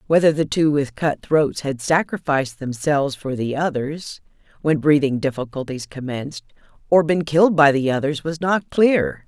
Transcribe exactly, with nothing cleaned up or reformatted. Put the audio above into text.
Whether the two with cut throats had sacrificed themselves for the others when breathing difficulties commenced, or been killed by the others, was not clear.